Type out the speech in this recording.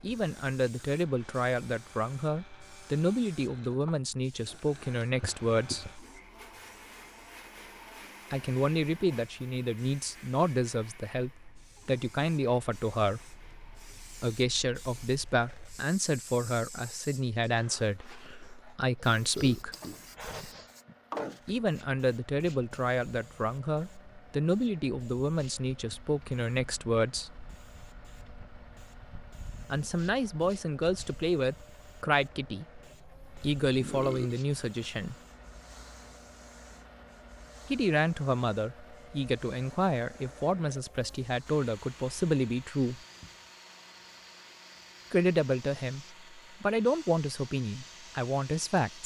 Even under the terrible trial that wrung her, the nobility of the woman's nature spoke in her next words. I can only repeat that she neither needs nor deserves the help that you kindly offer to her. A gesture of despair answered for her as Sydney had answered. I can't speak. Even under the terrible trial that wrung her, the nobility of the woman's nature spoke in her next words. And some nice boys and girls to play with, cried Kitty, eagerly following the new suggestion. Kitty ran to her mother, eager to inquire if what Mrs. Presty had told her could possibly be true. Creditable to him, but I don't want his opinion, I want his facts.